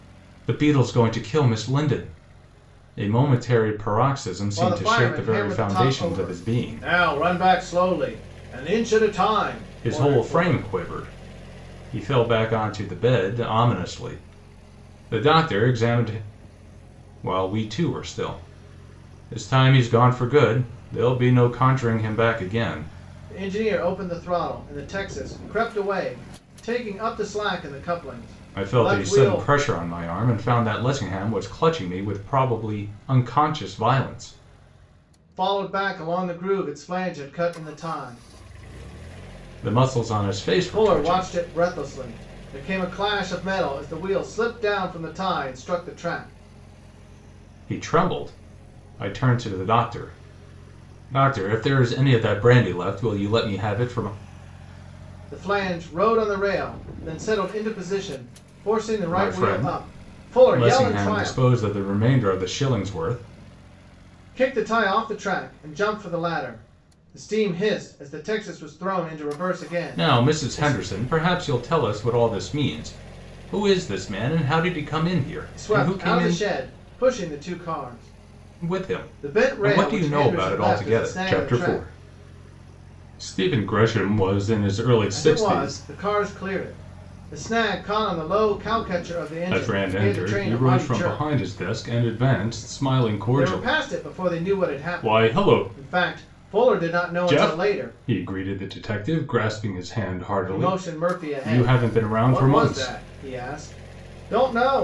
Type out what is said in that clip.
The beetle's going to kill Miss Linden. A momentary paroxysm seemed to shake the very foundations of his being. Now run back slowly, an inch at a time. His whole frame quivered. He fell back onto the bed, ominously. The doctor examined him while we too were still. This time he's gone for good. There'll be no conjuring him back again. The engineer opened the throttle, and the Texas crept away, taking up the slack in the couplings. I felt a sudden pressure on my arm and found that Lessingham was clutching me with probably unconscious violence. Followed back along the groove its flange had cut in the tie. The muscles on his face were twitching. Fuller watched it breathlessly. There came a clash of metal as the wheel slipped down from the tie and struck the track. He trembled. I turned to the doctor. Doctor, if there is any of that brandy left, will you let me have it from... The flange rode on the rail, then settled into position, forcing the right wheel up. Fuller yelled in triumph. Disposed of the remainder of the shilling's worth. Kicked the tie off the track and jumped for the ladder. The steam hissed as the Texas was thrown into reverse again. Now, Mrs. Henderson, perhaps you'll tell us what all this means. Who is this man, and how did he come in here? He swept out of the shed, pushing the two cars. With him. The bent rail, and what do you know about it altogether? Chapter 4. Stephen Gresham was in his early 60s. The cars cleared it. The snag caught on the low cowcatcher of the engine. As Rand entered, he rose from behind his desk and advanced, smiling cordially. They were past it before they knew what had happened. Why, hello. In fact, Fuller did not know until later. He greeted the detective, grasping his hand heartily. He motioned Murphy ahead. You haven't been around for months. What was that? He asked. Don't know.